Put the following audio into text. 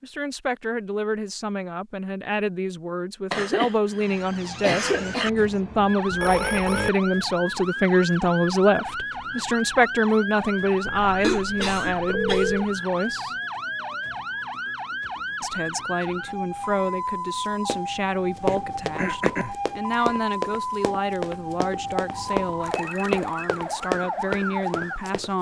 Mr. Inspector had delivered his summing up and had added these words with his elbows leaning on his desk and the fingers and thumb of his right hand fitting themselves to the fingers and thumb of his left. Mr. Inspector moved nothing but his eyes as he now added, raising his voice. Heads gliding to and fro, they could discern some shadowy bulk attached, and now and then a ghostly lighter with a large dark sail like a warning arm would start up very near them, pass on,